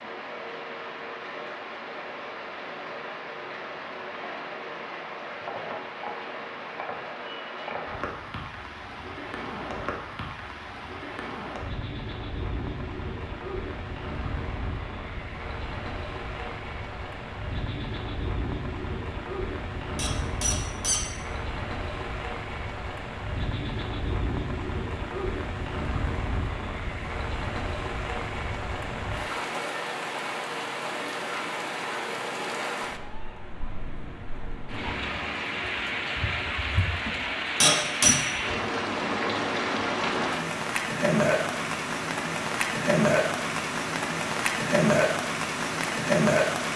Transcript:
Amen.